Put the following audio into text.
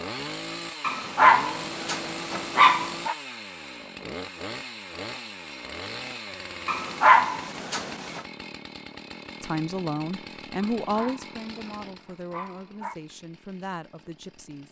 Times Alone, and who always framed the model for their own organization from that of the Gypsies.